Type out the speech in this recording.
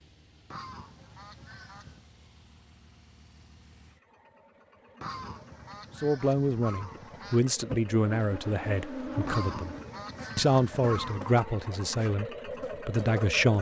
Thorblome was running, who instantly drew an arrow to the head and covered them. The disarmed forester grappled his assailant, but the dagger shone